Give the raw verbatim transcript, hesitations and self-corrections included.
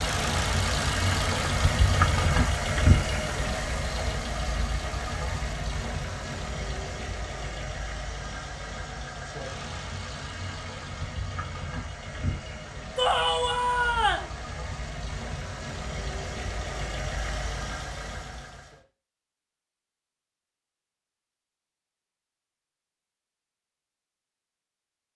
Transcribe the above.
(no speech)